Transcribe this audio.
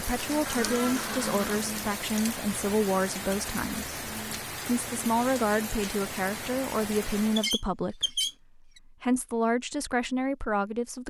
perpetual turbulence, disorders, factions, and civil wars of those times, hence the small regard paid to a character or the opinion of the public, hence the large discretionary prerogatives of the